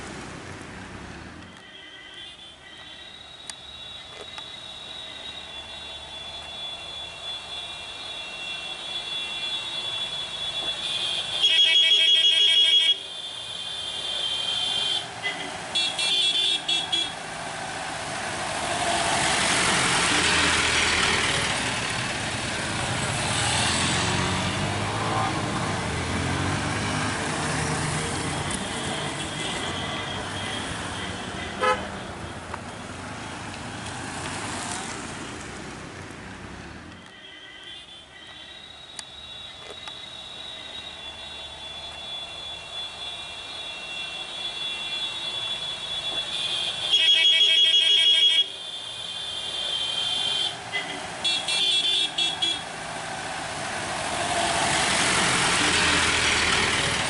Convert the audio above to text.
(no speech)